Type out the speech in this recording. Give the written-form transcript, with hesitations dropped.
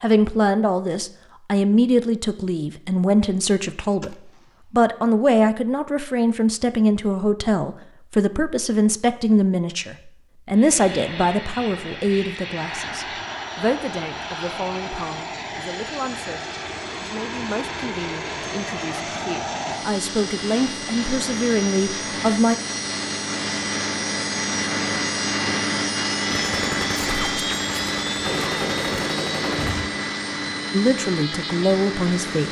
Having planned all this, I immediately took leave and went in search of Talbot. But on the way I could not refrain from stepping into a hotel for the purpose of inspecting the miniature, and this I did by the powerful aid of the glasses. Though the date of the falling palm is a little uncertain, it may be most convenient to introduce it here. I spoke at length and perseveringly of my... literally took low upon his fate.